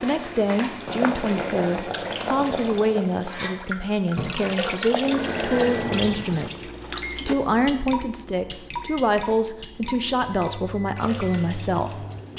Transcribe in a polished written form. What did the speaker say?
The next day, June 23rd, Tom is awaiting us with his companions carrying provisions, tools, and instruments. 2 iron-pointed sticks, 2 rifles, and 2 shot belts were for my uncle and myself.